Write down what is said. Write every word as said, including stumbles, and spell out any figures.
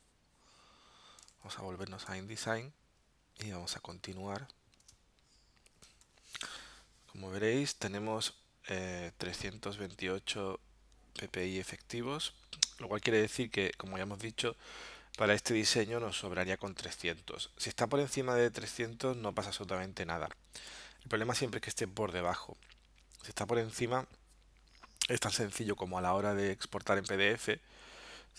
Vamos a volvernos a InDesign y vamos a continuar. Como veréis, tenemos eh, trescientos veintiocho P P I efectivos, lo cual quiere decir que, como ya hemos dicho, para este diseño nos sobraría con trescientos. Si está por encima de trescientos no pasa absolutamente nada. El problema siempre es que esté por debajo. Si está por encima es tan sencillo como a la hora de exportar en P D F.